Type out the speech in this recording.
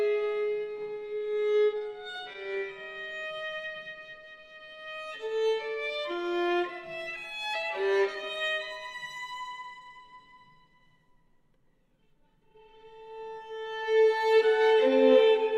(no speech)